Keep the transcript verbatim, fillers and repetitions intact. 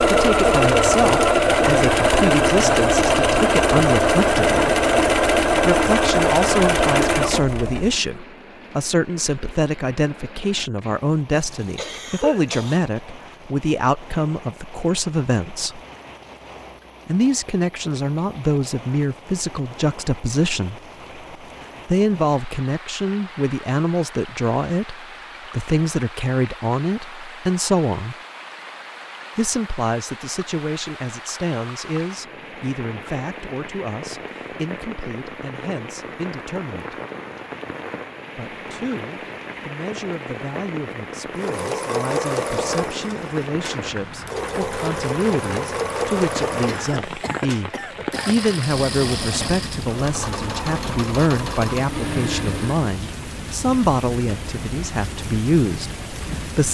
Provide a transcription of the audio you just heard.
To take it by itself, as a complete existence, is to take it unreflectively. Reflection also implies concern with the issue, a certain sympathetic identification of our own destiny, if only dramatic, with the outcome of the course of events. And these connections are not those of mere physical juxtaposition. They involve connection with the animals that draw it, the things that are carried on it, and so on. This implies that the situation as it stands is, either in fact or to us, incomplete and hence indeterminate. But two, the measure of the value of an experience lies in the perception of relationships or continuities to which it leads up. E. Even, however, with respect to the lessons which have to be learned by the application of mind, some bodily activities have to be used. The